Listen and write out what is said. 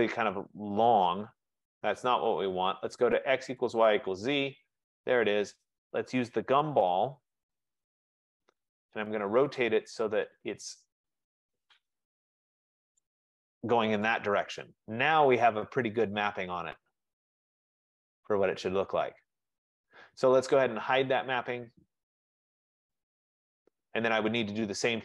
kind of long. That's not what we want. Let's go to x equals y equals z. There it is. Let's use the gumball. And I'm going to rotate it so that it's going in that direction. Now we have a pretty good mapping on it for what it should look like. So let's go ahead and hide that mapping. And then I would need to do the same